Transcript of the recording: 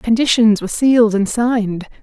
Conditions were sealed and signed.